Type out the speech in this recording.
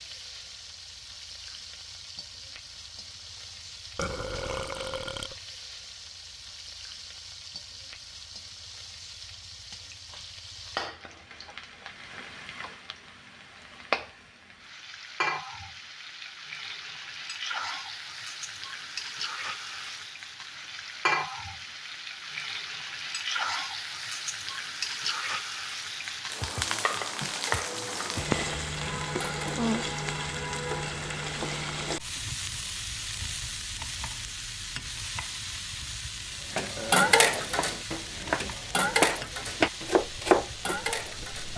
(no speech)